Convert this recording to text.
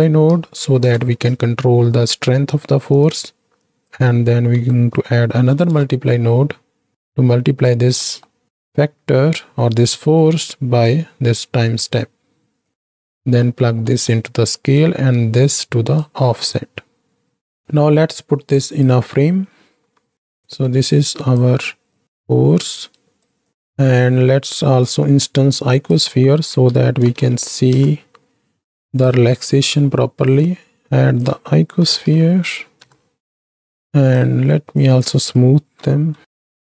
node so that we can control the strength of the force, and then we're going to add another multiply node to multiply this vector or this force by this time step. Then plug this into the scale and this to the offset. Now let's put this in a frame. So this is our force, and let's also instance icosphere so that we can see the relaxation properly. Add the icosphere, and let me also smooth them.